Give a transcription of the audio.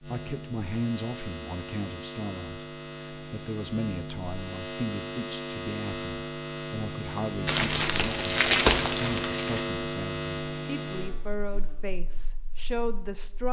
I kept my hands off him on account of Starlight, but there was many a time my fingers itched to be at him, and I could hardly keep a collection. The sulkiness out of him. Deeply furrowed face showed the strong